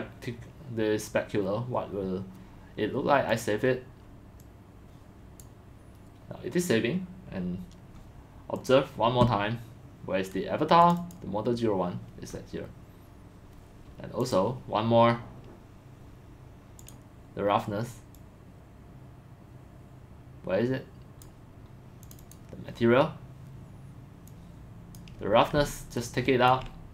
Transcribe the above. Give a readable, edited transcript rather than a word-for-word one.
specular. What will it look like? I save it. Now it is saving, and observe one more time. Where is the avatar? The model 01 is at here. And also one more. The roughness. Where is it? The material. The roughness, just take it out.